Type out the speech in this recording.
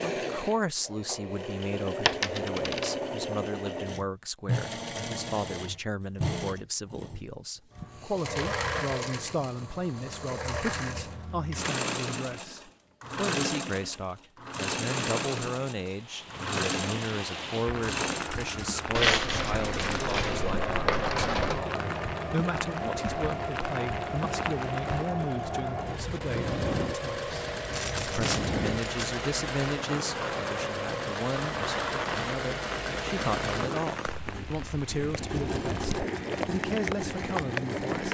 Of course Lucy would be made over to the Hittaways, whose mother lived in Warwick Square, and whose father was chairman of the Board of Civil Appeals. Quality, rather than style, and plainness, rather than prettiness, are his standards of address. Poor Lizzie Greystock, as men double her own age, and who had known her as a forward, capricious, spoiled child of her father's line of warriors. No matter what his work or play, the muscular will make more moves during the course of a day than he attempts. Present advantages or disadvantages, whether she had to one or suffered from another, she thought none at all. He wants the materials to be of the best, but he cares less for colour than for accent.